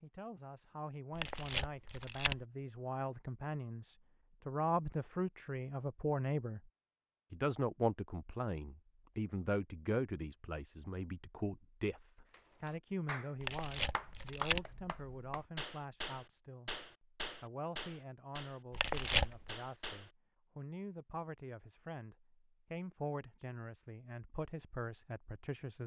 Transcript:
He tells us how he went one night with a band of these wild companions to rob the fruit tree of a poor neighbor. He does not want to complain, even though to go to these places may be to court death. Catechumen though he was, the old temper would often flash out still. A wealthy and honorable citizen of Tagaste, who knew the poverty of his friend, came forward generously and put his purse at Patricius's